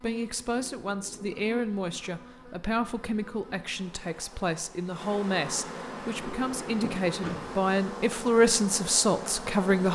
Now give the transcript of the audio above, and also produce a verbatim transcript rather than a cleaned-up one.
Being exposed at once to the air and moisture, a powerful chemical action takes place in the whole mass, which becomes indicated by an efflorescence of salts covering the